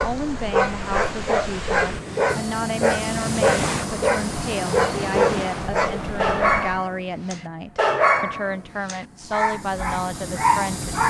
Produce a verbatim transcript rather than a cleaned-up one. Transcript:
All in vain the house was as usual, and not a man or maid but turned pale at the idea of entering the gallery at midnight, which her interment, solely by the knowledge of his friend, could